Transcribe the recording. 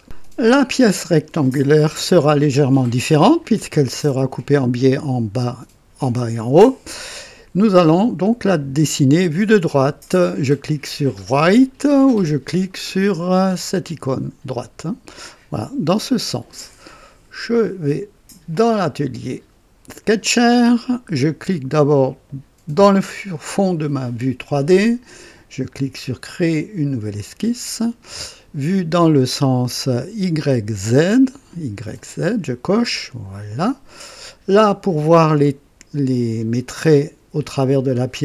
La pièce rectangulaire sera légèrement différente puisqu'elle sera coupée en biais en bas et en haut. Nous allons donc la dessiner vue de droite. Je clique sur Right ou je clique sur cette icône droite. Voilà, dans ce sens. Je vais dans l'atelier Sketcher. Je clique d'abord dans le fond de ma vue 3D. Je clique sur Créer une nouvelle esquisse. Vue dans le sens YZ, je coche, voilà. Là, pour voir mes traits au travers de la pièce,